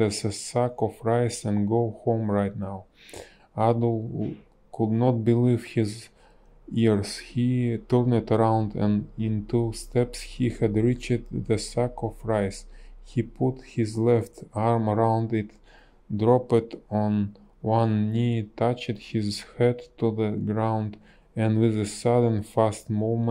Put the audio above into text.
There's a sack of rice and go home right now. Adol could not believe his ears. He turned around and in 2 steps he had reached the sack of rice. He put his left arm around it, dropped on one knee, touched his head to the ground, and with a sudden fast movement